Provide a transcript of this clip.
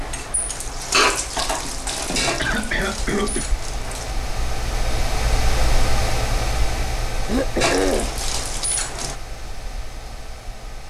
(no speech)